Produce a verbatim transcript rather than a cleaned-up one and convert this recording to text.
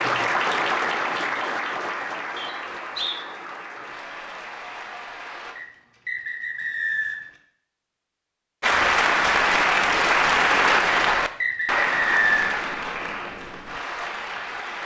(no speech)